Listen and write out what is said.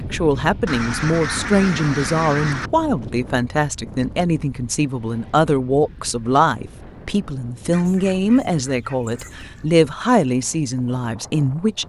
actual happenings more strange and bizarre and wildly fantastic than anything conceivable in other walks of life. People in the film game, as they call it, live highly seasoned lives in which